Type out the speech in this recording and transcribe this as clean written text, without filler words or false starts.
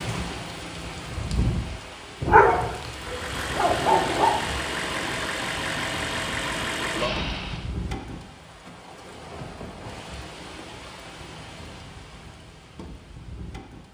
(no speech)